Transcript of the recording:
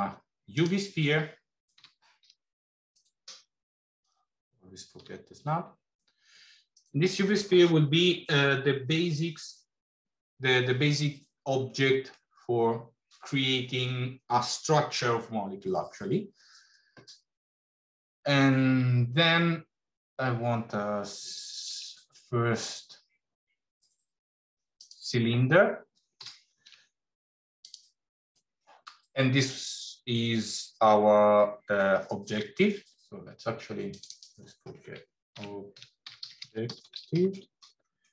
UV sphere. Always forget the snap. This UV sphere would be the basic object for creating a structure of molecule, actually. And then I want a first cylinder. And this is our objective. So let's actually, let's forget objective.